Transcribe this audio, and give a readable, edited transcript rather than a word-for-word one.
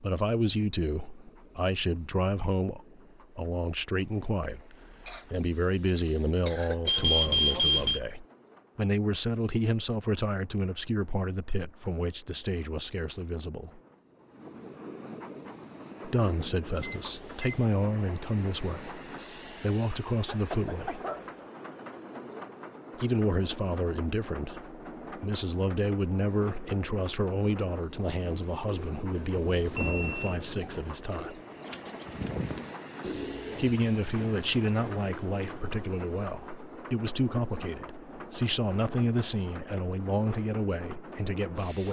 But if I was you two, I should drive home along straight and quiet, and be very busy in the mill all tomorrow, Mr. Loveday." When they were settled, he himself retired to an obscure part of the pit from which the stage was scarcely visible. "Done," said Festus. "Take my arm and come this way." They walked across to the footway. Even were his father indifferent, Mrs. Loveday would never entrust her only daughter to the hands of a husband who would be away from home 5/6 of his time. He began to feel that she did not like life particularly well. It was too complicated. She saw nothing of the scene and only longed to get away and to get Bob away.